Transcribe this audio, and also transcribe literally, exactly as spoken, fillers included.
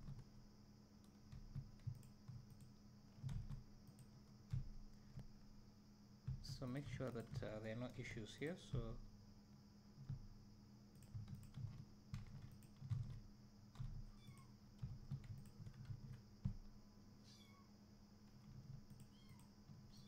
So make sure that uh, there are no issues here. So